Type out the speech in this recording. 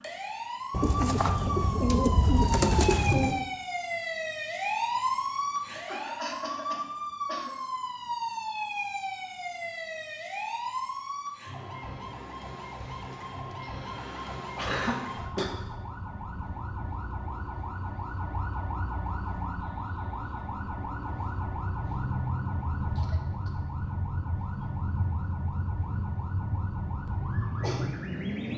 (no speech)